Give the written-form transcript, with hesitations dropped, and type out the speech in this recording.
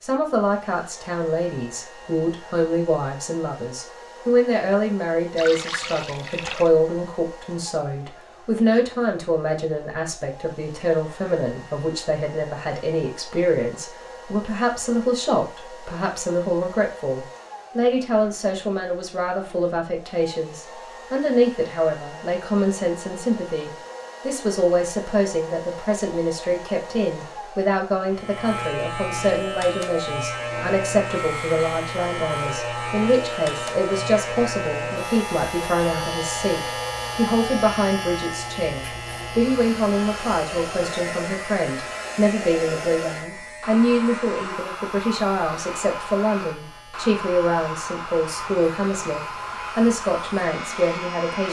Some of the Leichhardt's town ladies, good, homely wives and mothers, who in their early married days of struggle had toiled and cooked and sewed, with no time to imagine an aspect of the eternal feminine of which they had never had any experience, were perhaps a little shocked, perhaps a little regretful. Lady Tallant's social manner was rather full of affectations. Underneath it, however, lay common sense and sympathy. This was always supposing that the present ministry kept in, without going to the country, upon certain labour measures unacceptable to the large landowners, in which case it was just possible that Heath might be thrown out of his seat. He halted behind Bridget's chair. Biddy went on in reply to a question from her friend, never been in the Blue Land, and knew little even of the British Isles except for London, chiefly around St Paul's School, Hammersmith, and the Scotch manse where he had occasion